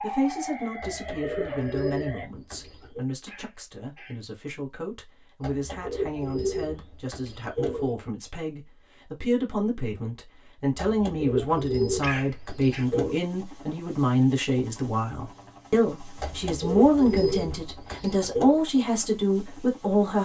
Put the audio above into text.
The faces had not disappeared from the window many moments, when Mr Chuckster, in his official coat, and with his hat hanging on his head just as it happened to fall from its peg, appeared upon the pavement, and telling him he was wanted inside, bade him go in, and he would mind the chaise the while. Still she is more than contented, and does all she has to do with all her